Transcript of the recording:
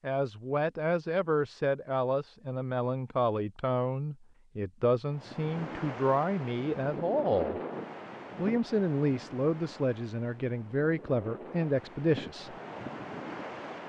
"As wet as ever," said Alice in a melancholy tone. "It doesn't seem to dry me at all." Williamson and Least load the sledges and are getting very clever and expeditious.